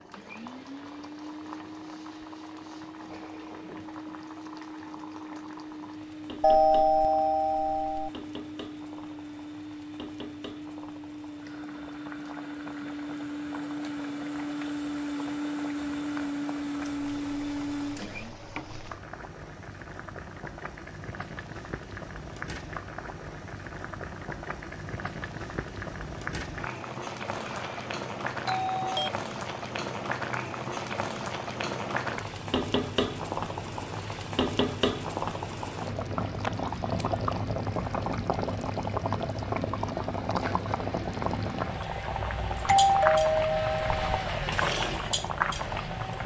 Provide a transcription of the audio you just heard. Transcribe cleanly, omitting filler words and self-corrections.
(no speech)